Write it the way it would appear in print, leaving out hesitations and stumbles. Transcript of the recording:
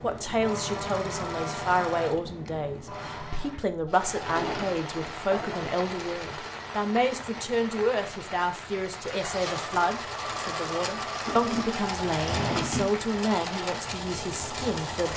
What tales she told us on those faraway autumn days, peopling the russet arcades with folk of an elder world. Thou mayst return to earth if thou fearest to essay the flood, said the water. The donkey becomes lame and is sold to a man who wants to use his skin for